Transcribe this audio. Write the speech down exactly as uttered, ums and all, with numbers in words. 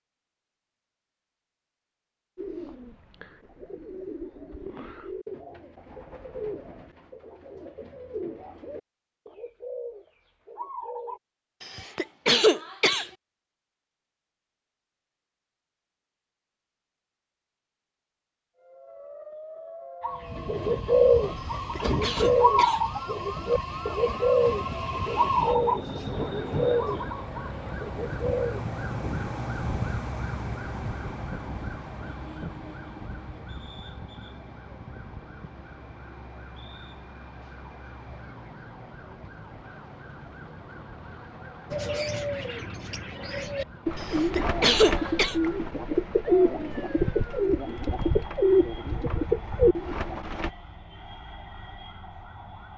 (no speech)